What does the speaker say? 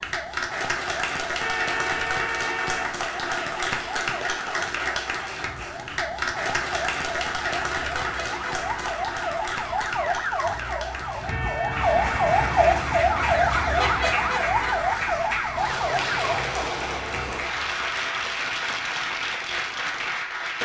(no speech)